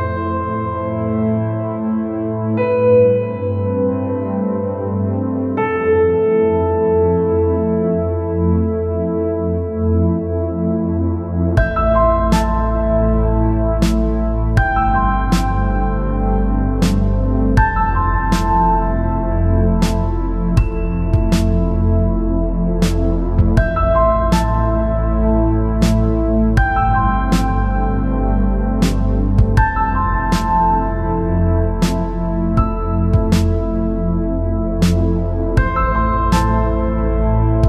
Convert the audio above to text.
(no speech)